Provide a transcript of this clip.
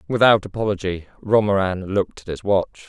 Without apology, Romoran looked at his watch.